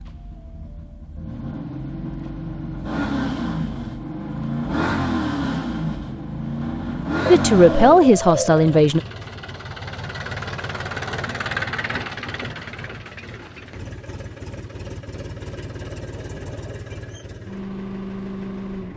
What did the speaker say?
To repel his hostile invasion.